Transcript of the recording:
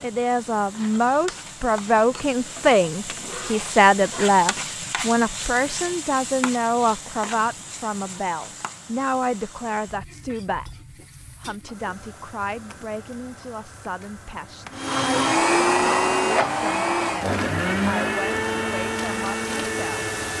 "It is a most provoking thing," he said at last, "when a person doesn't know a cravat from a bell." "Now I declare that's too bad," Humpty Dumpty cried, breaking into a sudden passion. "I went away from Mosquito.